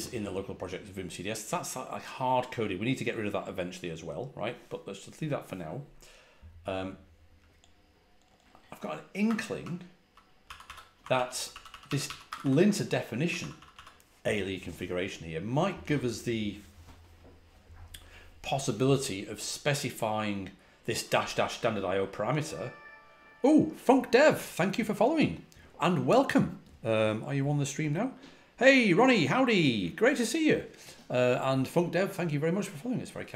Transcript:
in the local project of Vim CDS. That's like hard coded. We need to get rid of that eventually as well, right? But let's just leave that for now. I've got an inkling that this linter definition ALE configuration here might give us the possibility of specifying this -- standard IO parameter. Oh, FunkDev, thank you for following and welcome. Are you on the stream now? Hey, Ronnie, howdy, great to see you. And FunkDev, thank you very much for following. It's very kind.